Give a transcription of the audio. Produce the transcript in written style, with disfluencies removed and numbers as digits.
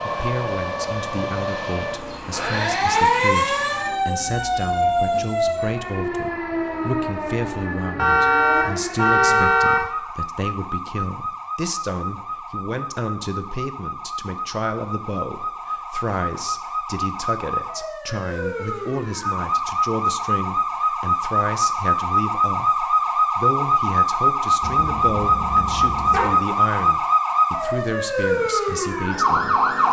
The pair went into the outer court as fast as they could, and sat down by Jove's great altar, looking fearfully round, and still expecting that they would be killed. This done, he went unto the pavement to make trial of the bow. Thrice did he tug at it, trying with all his might to draw the string, and thrice he had to leave off, though he had hoped to string the bow and shoot through the iron. He threw their spears as he bade them.